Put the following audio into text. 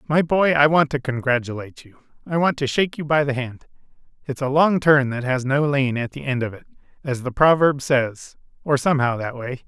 My boy, I want to congratulate you. I want to shake you by the hand. It's a long turn that has no lane at the end of it, as the proverb says, or somehow that way.